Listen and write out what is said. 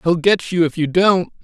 He'll get you if you don't.